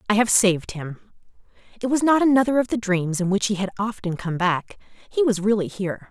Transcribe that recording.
I have saved him." It was not another of the dreams in which he had often come back. He was really here.